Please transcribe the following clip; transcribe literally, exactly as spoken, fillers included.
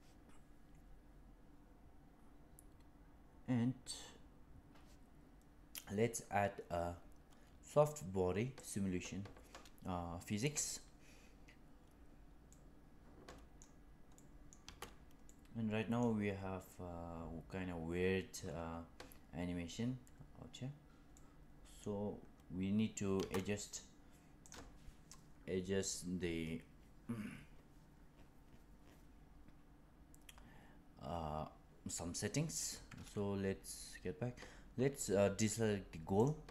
And let's add a soft body simulation uh, physics, and right now we have uh, kind of weird uh, animation. Okay, so we need to adjust adjust the uh, some settings. So let's get back. Let's uh, deselect the goal